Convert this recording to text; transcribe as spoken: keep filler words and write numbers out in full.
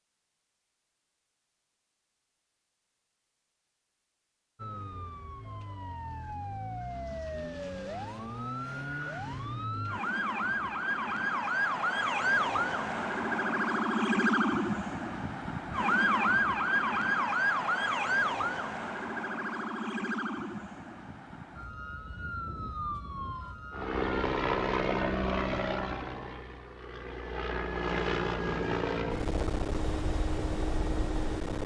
(no speech)